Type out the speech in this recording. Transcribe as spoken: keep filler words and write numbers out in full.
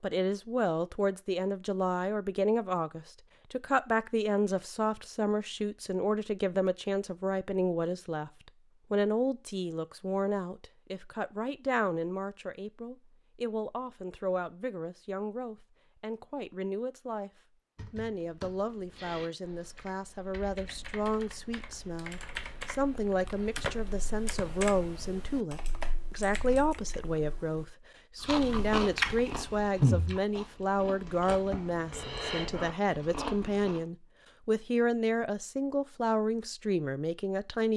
but it is well, towards the end of July or beginning of August, to cut back the ends of soft summer shoots in order to give them a chance of ripening what is left. When an old tea looks worn out, if cut right down in March or April, it will often throw out vigorous young growth and quite renew its life. Many of the lovely flowers in this class have a rather strong, sweet smell, something like a mixture of the scents of rose and tulip. Exactly opposite way of growth, swinging down its great swags of many-flowered garland masses into the head of its companion, with here and there a single flowering streamer making a tiny